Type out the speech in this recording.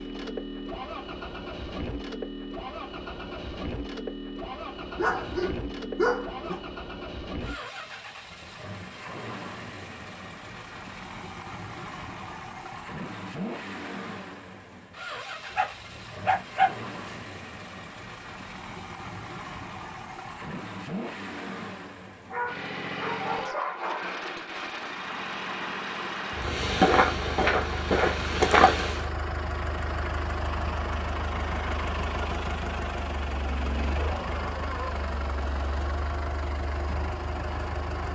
(no speech)